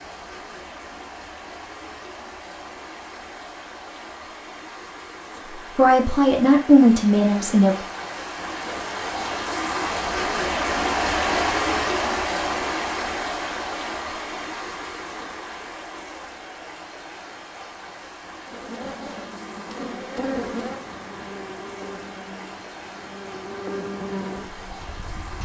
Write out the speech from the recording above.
For I apply it not only to manners in their